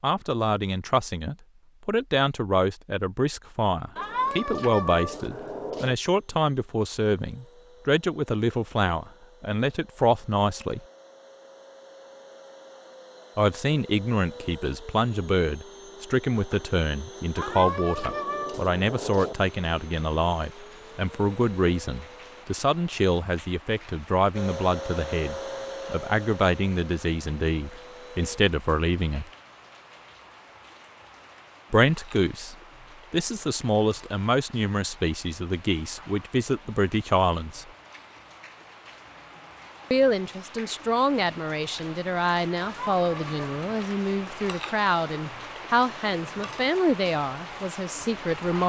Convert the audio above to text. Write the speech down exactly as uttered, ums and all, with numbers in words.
After larding and trussing it, put it down to roast at a brisk fire. Keep it well basted, and a short time before serving, dredge it with a little flour, and let it froth nicely. I've seen ignorant keepers plunge a bird, stricken with the turn, into cold water, but I never saw it taken out again alive, and for a good reason. The sudden chill has the effect of driving the blood to the head, of aggravating the disease indeed, instead of relieving it. Brent goose. This is the smallest and most numerous species of the geese which visit the British Islands. Real interest and strong admiration did her eye now follow the general as he moved through the crowd, and how handsome a family they are, was her secret remark.